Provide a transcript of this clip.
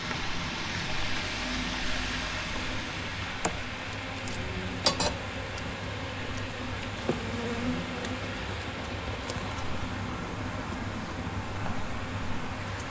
(no speech)